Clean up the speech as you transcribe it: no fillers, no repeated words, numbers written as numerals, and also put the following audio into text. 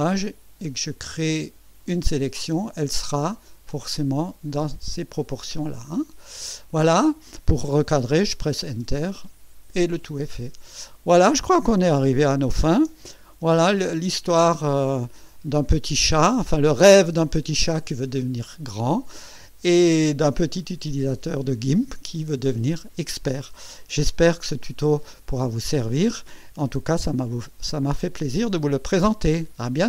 et que je crée une sélection, elle sera forcément dans ces proportions-là. Hein. Voilà, pour recadrer, je presse Enter et le tout est fait. Voilà, je crois qu'on est arrivé à nos fins. Voilà l'histoire d'un petit chat, enfin le rêve d'un petit chat qui veut devenir grand et d'un petit utilisateur de GIMP qui veut devenir expert. J'espère que ce tuto pourra vous servir. En tout cas, ça m'a fait plaisir de vous le présenter. À bientôt.